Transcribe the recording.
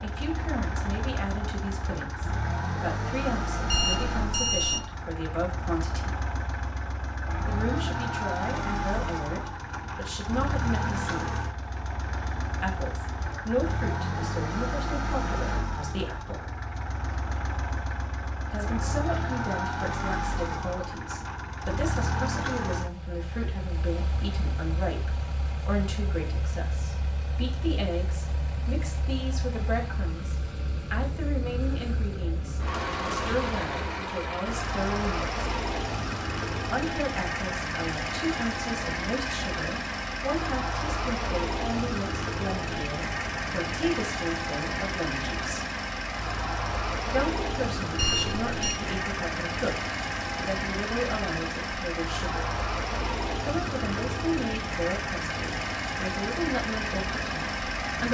A few currants may be added to these puddings. About 3 ounces will become sufficient for the above quantity. The room should be dry and well aired, but should not admit the sun. Apples. No fruit is so universally popular as the apple. It has been somewhat condemned for its laxative qualities, but this has possibly arisen from the fruit having been eaten unripe, or in too great excess. Beat the eggs, mix these with the breadcrumbs, add the remaining ingredients, and stir well until all is thoroughly mixed. Unpared apples are 2 ounces of moist sugar, 1/2 teaspoonful of finely mixed lemon peel, or a tablespoonful of lemon juice. Young persons should not eat the apricot uncooked, so that the liver allows its flavoured sugar. Fill it with a nicely made boiled custard, with a little nutmeg over the top,